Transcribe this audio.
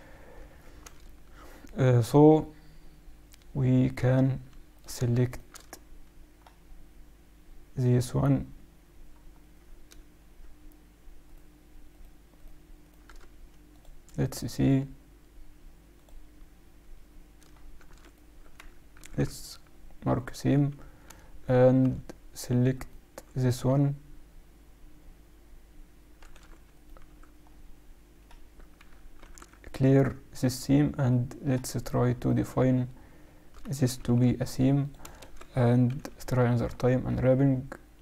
So we can select this one let's see, let's mark same and select this one clear this theme and let's try to define this to be a theme and try another time unwrapping